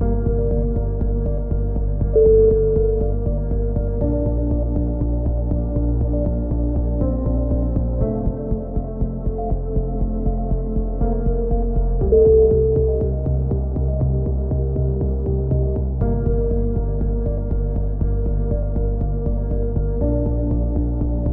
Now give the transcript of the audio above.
(no speech)